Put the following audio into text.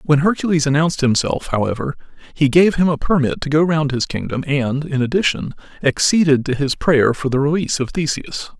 When Hercules announced himself, however, he gave him a permit to go round his kingdom and, in addition, acceded to his prayer for the release of Theseus.